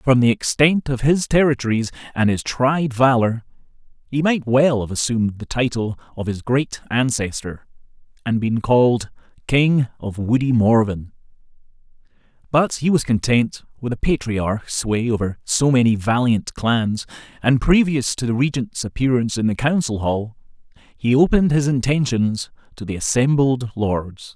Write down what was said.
From the extent of his territories and his tried valour, he might well have assumed the title of his great ancestor, and been called King of Woody Morven. But he was content with a patriarch's sway over so many valiant clans, and previous to the regent's appearance in the council hall, he opened his intentions to the assembled lords.